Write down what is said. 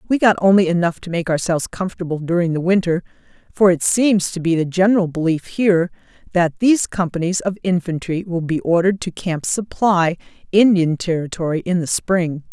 We got only enough to make ourselves comfortable during the winter, for it seems to be the general belief here that these companies of infantry will be ordered to Camp Supply, Indian Territory, in the spring.